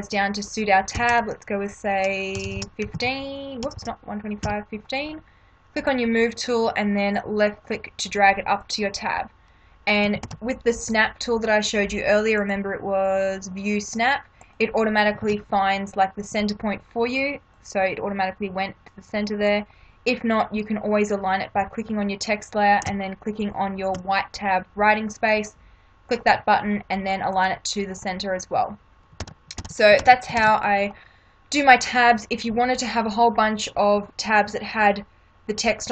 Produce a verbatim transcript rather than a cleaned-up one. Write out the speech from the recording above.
down to suit our tab. Let's go with, say, fifteen. Whoops, not one twenty-five, fifteen. Click on your move tool and then left click to drag it up to your tab. And with the snap tool that I showed you earlier, remember it was view snap, it automatically finds like the center point for you, so it automatically went to the center there. If not, you can always align it by clicking on your text layer and then clicking on your white tab writing space, click that button and then align it to the center as well. So that's how I do my tabs. If you wanted to have a whole bunch of tabs that had the text